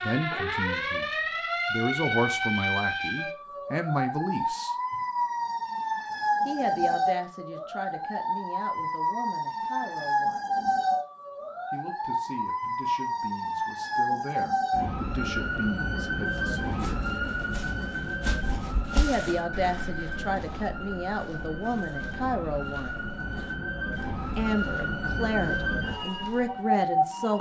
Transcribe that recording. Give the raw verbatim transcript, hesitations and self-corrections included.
Then continued he, "There is a horse for my lackey, and my valise." He had the audacity to try to cut me out with a woman at Cairo once. He looked to see if the dish of beans was still there. The dish of beans had disappeared. He had the audacity to try to cut me out with a woman at Cairo once. Amber and claret and brick red and sulphur.